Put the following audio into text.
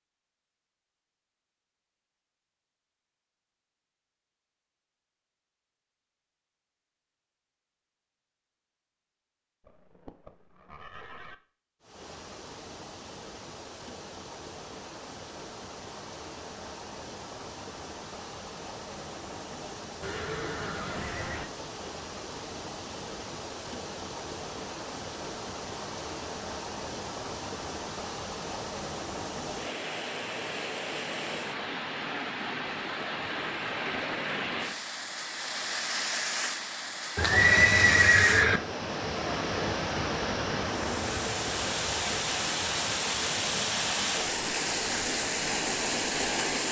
(no speech)